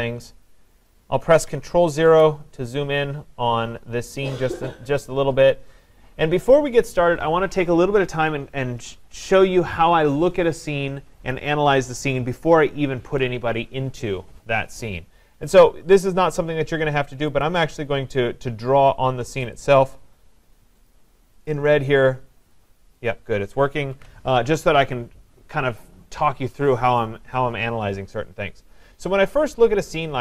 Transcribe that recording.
things. I'll press Control-0 to zoom in on this scene just a little bit. And before we get started, I want to take a little bit of time and show you how I look at a scene and analyze the scene before I even put anybody into that scene. And so this is not something that you're going to have to do, but I'm actually going to draw on the scene itself. In red here, yep, good, it's working, just so that I can kind of talk you through how I'm analyzing certain things. So when I first look at a scene like